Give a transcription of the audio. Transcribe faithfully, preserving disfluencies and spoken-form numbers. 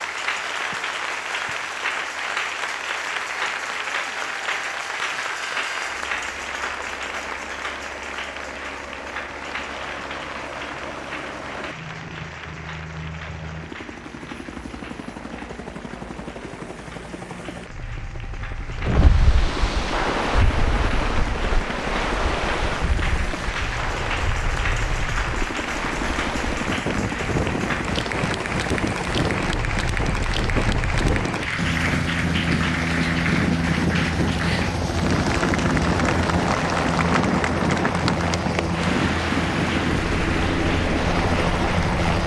(no speech)